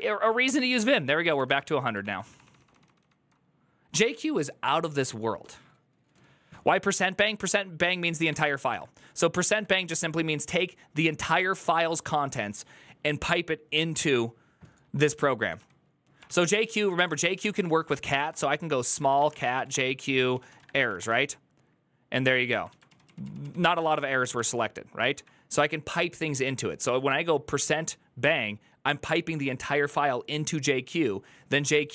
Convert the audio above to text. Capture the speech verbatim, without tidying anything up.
a reason to use Vim. There we go. We're back to one hundred now. J Q is out of this world. Why percent bang? Percent bang means the entire file. So percent bang just simply means take the entire file's contents and pipe it into this program. So J Q, remember, J Q can work with cat, so I can go small cat J Q errors, right? And there you go. Not a lot of errors were selected, right? So I can pipe things into it. So when I go percent bang, I'm piping the entire file into J Q. Then J Q